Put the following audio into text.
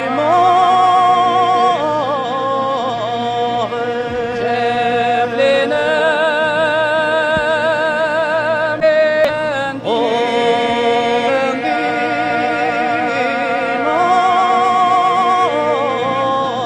(no speech)